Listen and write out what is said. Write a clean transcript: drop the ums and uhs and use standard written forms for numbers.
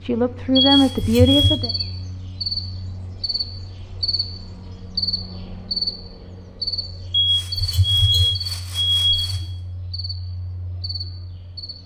She looked through them at the beauty of the day.